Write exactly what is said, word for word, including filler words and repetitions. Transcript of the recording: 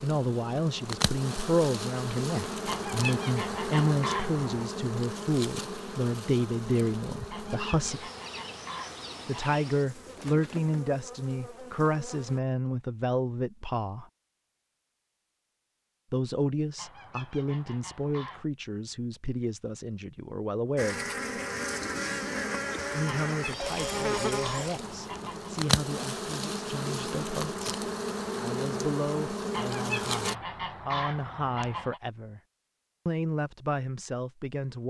And all the while she was putting pearls around her neck and making amorous poses to her fool, Lord David Barrymore, the hussy. The tiger, lurking in destiny, caresses man with a velvet paw. Those odious, opulent, and spoiled creatures whose pity has thus injured you are well aware. Encounter with a tiger over her necks. See how the actors exchanged their parts. I was below, and on high, on high forever. The plane left by himself began to walk.